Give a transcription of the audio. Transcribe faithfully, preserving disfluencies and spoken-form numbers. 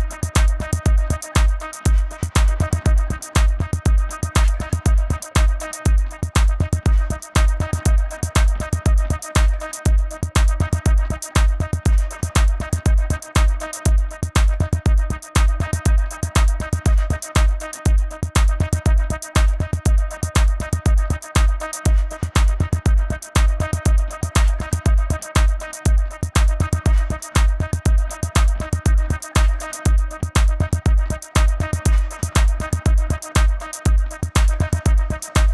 (no speech)